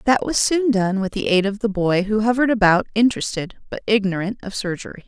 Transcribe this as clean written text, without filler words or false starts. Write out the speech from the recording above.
That was soon done with the aid of the boy, who hovered about, interested but ignorant of surgery.